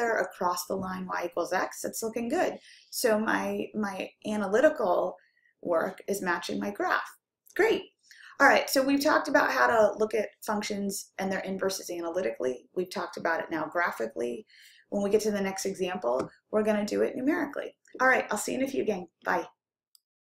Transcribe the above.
across the line y equals x, it's looking good. So my analytical work is matching my graph. Great. All right, so we've talked about how to look at functions and their inverses analytically. We've talked about it now graphically. When we get to the next example, we're going to do it numerically. All right, I'll see you in a few, gang. Bye.